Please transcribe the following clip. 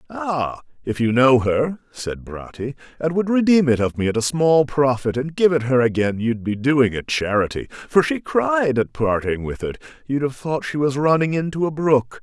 "Ah, if you know her," said Bratti, "and would redeem it of me at a small profit, and give it her again, you'd be doing it charity, for she cried at parting with it. You'd have thought she was running into a brook.